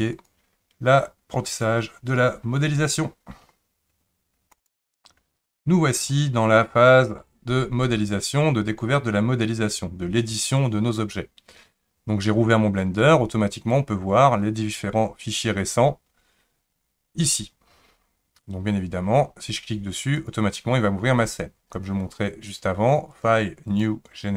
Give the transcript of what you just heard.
l'apprentissage de la modélisation. Nous voici dans la phase de modélisation, de découverte de la modélisation, de l'édition de nos objets. Donc j'ai rouvert mon Blender, automatiquement on peut voir les différents fichiers récents ici. Donc bien évidemment, si je clique dessus, automatiquement il va m'ouvrir ma scène. Comme je montrais juste avant, File, New, Generate.